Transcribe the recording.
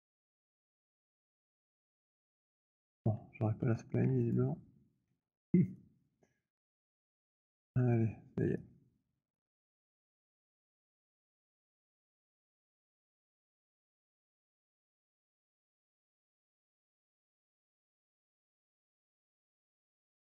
Bon, j'aurais pas la spline visiblement. Allez, ça y est.